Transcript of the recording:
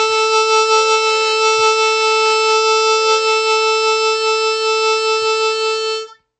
(no speech)